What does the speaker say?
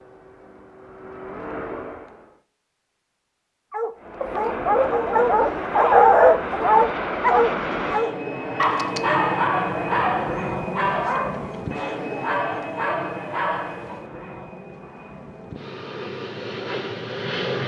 (no speech)